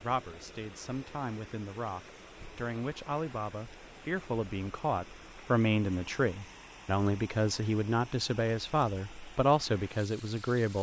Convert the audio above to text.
Robbers stayed some time within the rock, during which Ali Baba, fearful of being caught, remained in the tree, not only because he would not disobey his father, but also because it was agreeable